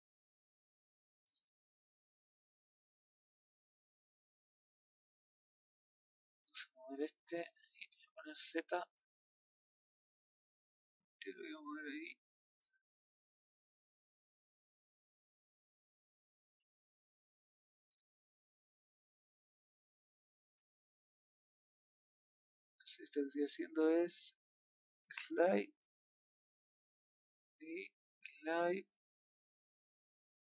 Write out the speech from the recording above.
Vamos a mover este y voy a poner Z. Te lo voy a mover ahí. Esto que estoy haciendo es slide y slide